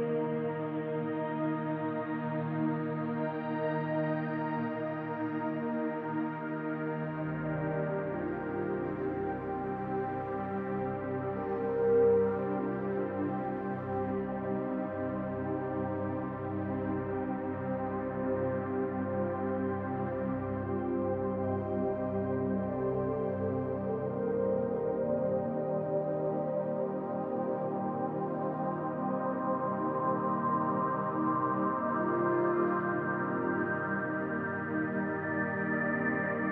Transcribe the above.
(no speech)